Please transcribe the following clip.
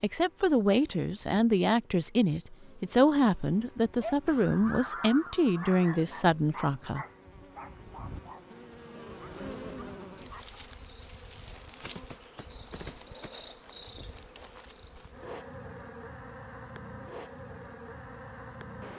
Except for the waiters and the actors in it, it so happened that the supper room was empty during this sudden fracas.